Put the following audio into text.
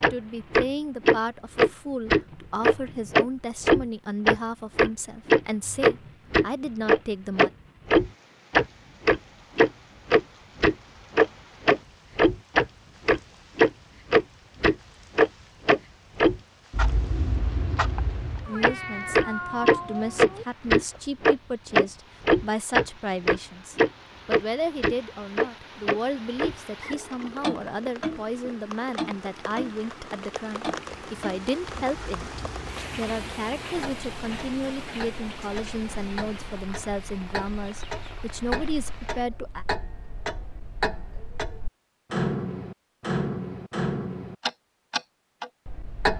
would be playing the part of a fool to offer his own testimony on behalf of himself and say, "I did not take the money." Amusements and thought domestic happiness cheaply purchased by such privations. But whether he did or not, the world believes that he somehow or other poisoned the man and that I winked at the crime, if I didn't help in it. There are characters which are continually creating collisions and modes for themselves in dramas which nobody is prepared to act.